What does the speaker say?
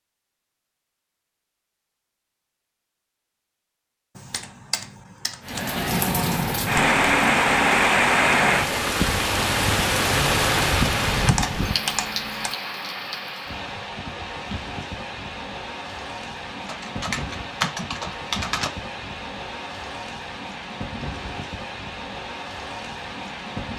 (no speech)